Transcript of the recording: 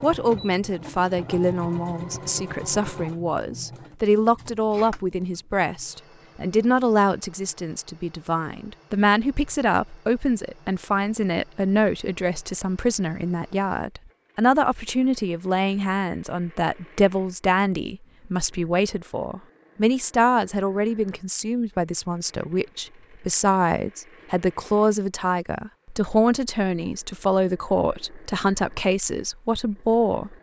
What augmented Father Gillenormand's secret suffering was, that he locked it all up within his breast, and did not allow its existence to be divined. The man who picks it up opens it and finds in it a note addressed to some prisoner in that yard. Another opportunity of laying hands on that devil's dandy must be waited for. Many stars had already been consumed by this monster, which, besides, had the claws of a tiger. To haunt attorneys, to follow the court, to hunt up cases, what a bore!